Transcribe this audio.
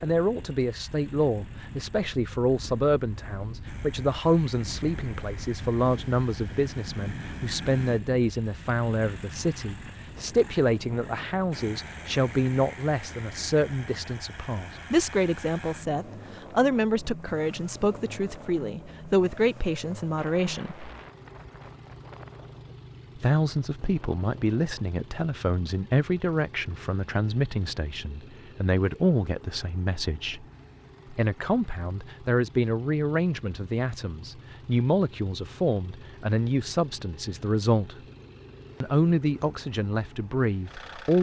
and there ought to be a state law, especially for all suburban towns, which are the homes and sleeping places for large numbers of businessmen who spend their days in the foul air of the city, stipulating that the houses shall be not less than a certain distance apart. This great example set, other members took courage and spoke the truth freely, though with great patience and moderation. Thousands of people might be listening at telephones in every direction from the transmitting station, and they would all get the same message. In a compound, there has been a rearrangement of the atoms, new molecules are formed, and a new substance is the result. And only the oxygen left to breathe, all